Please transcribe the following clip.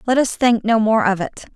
Let us think no more of it.